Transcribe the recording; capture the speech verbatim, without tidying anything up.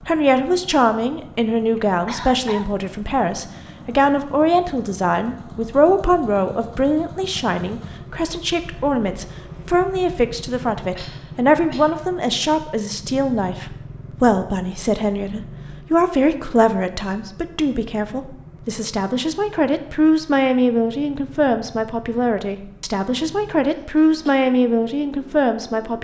Henrietta was charming in her new gown, specially imported from Paris, a gown of oriental design, with row upon row of brilliantly shining, crescent-shaped ornaments firmly affixed to the front of it, and every one of them as sharp as a steel knife. "Well, Bunny," said Henrietta, "you are very clever at times, but do be careful. This establishes my credit, proves my amiability, and confirms my popularity. Establishes my credit, proves my amiability, and confirms my popularity."